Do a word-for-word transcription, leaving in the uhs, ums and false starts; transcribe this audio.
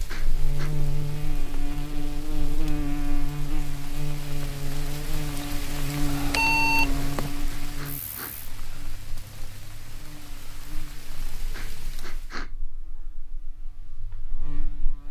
(no speech)